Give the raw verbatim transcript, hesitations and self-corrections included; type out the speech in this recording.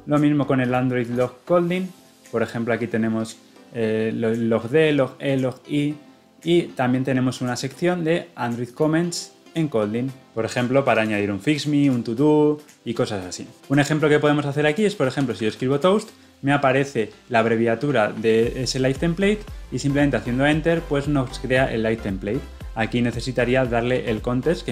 Lo mismo con el Android Log Calling. Por ejemplo, aquí tenemos eh, log D, log E, log I y también tenemos una sección de Android Comments en Kotlin, por ejemplo, para añadir un fixme, un to-do y cosas así. Un ejemplo que podemos hacer aquí es, por ejemplo, si yo escribo toast, me aparece la abreviatura de ese live template y simplemente haciendo enter pues nos crea el live template. Aquí necesitaría darle el context, que